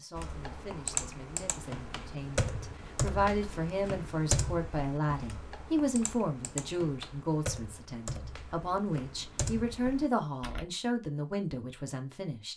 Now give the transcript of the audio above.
Sultan finished this magnificent entertainment, provided for him and for his court by Aladdin. He was informed of the jewelers and goldsmiths attended, upon which he returned to the hall and showed them the window which was unfinished.